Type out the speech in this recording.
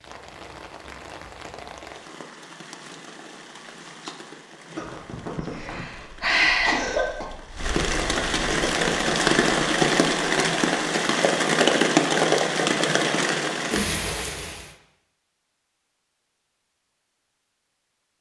(no speech)